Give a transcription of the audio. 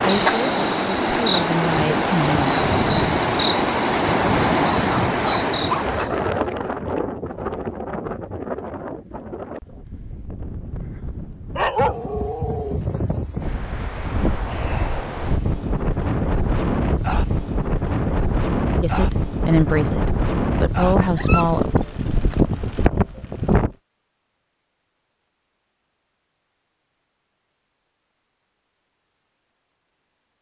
I do love the Mariah teams. Kiss it and embrace it. But oh, how small.